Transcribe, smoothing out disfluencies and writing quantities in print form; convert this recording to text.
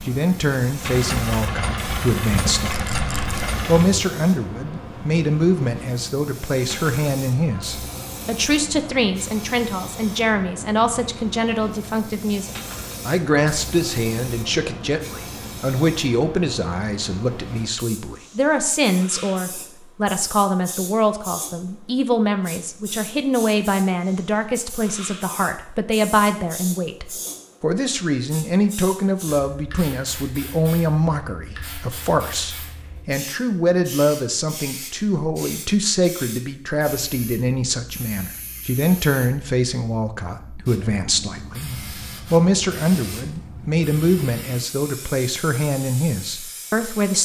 She then turned, facing Walcott, who advanced on her, while Mr. Underwood made a movement as though to place her hand in his. A truce to threens and trentals and jeremies and all such congenital defunctive music. I grasped his hand and shook it gently, on which he opened his eyes and looked at me sleepily. There are sins, or let us call them as the world calls them, evil memories, which are hidden away by man in the darkest places of the heart, but they abide there and wait. For this reason, any token of love between us would be only a mockery, a farce, and true wedded love is something too holy, too sacred to be travestied in any such manner. She then turned, facing Walcott, who advanced slightly, while Mr. Underwood made a movement as though to place her hand in his. Earth where the